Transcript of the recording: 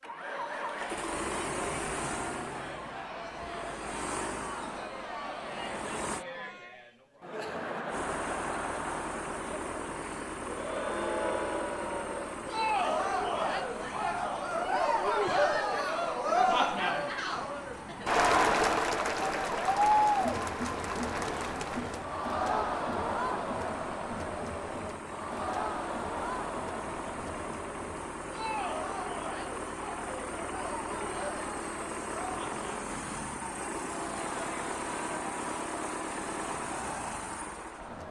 (no speech)